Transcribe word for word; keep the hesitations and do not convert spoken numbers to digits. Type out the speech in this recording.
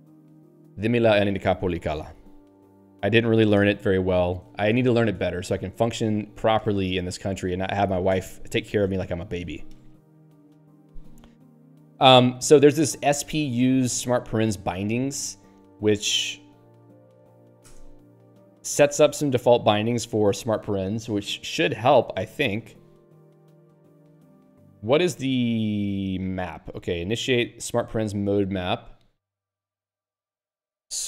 Dimila Yanika Polikala. I didn't really learn it very well. I need to learn it better so I can function properly in this country and not have my wife take care of me like I'm a baby. Um, so there's this S P use smart parens bindings, which sets up some default bindings for smart parens, which should help, I think. What is the map? Okay, initiate smart parens mode map.